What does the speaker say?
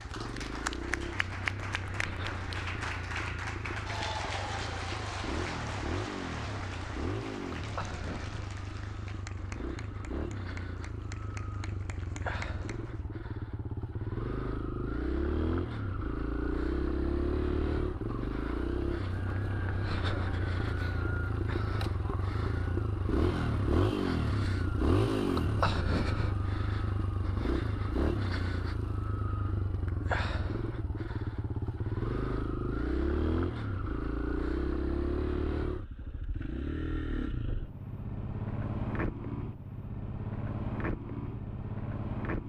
(no speech)